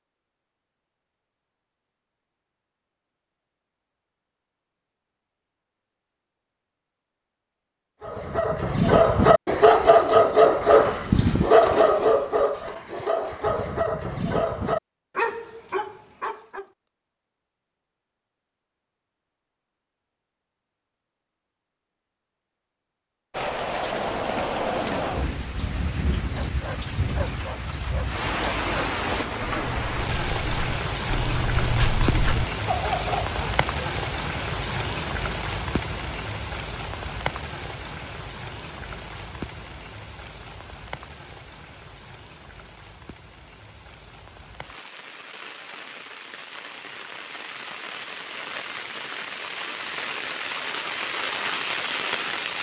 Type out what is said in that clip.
(no speech)